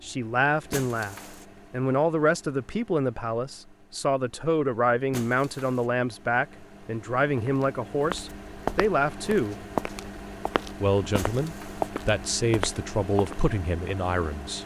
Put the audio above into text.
She laughed and laughed, and when all the rest of the people in the palace saw the toad arriving mounted on the lamb's back and driving him like a horse, they laughed too. "Well, gentlemen, that saves the trouble of putting him in irons,"